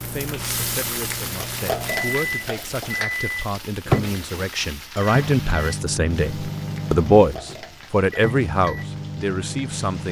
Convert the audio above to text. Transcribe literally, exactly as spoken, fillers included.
Famous Confederates of Marseille, who were to take such an active part in the coming insurrection, arrived in Paris the same day. The boys fought at every house. They received something